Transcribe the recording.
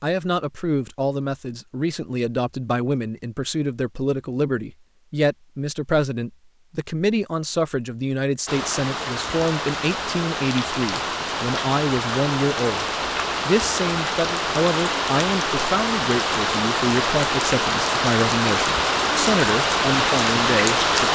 I have not approved all the methods recently adopted by women in pursuit of their political liberty. Yet, Mr. President, the Committee on Suffrage of the United States Senate was formed in 1883, when I was 1 year old. This same federal, however, I am profoundly grateful to you for your prompt acceptance of my resignation. Senator, on the following day,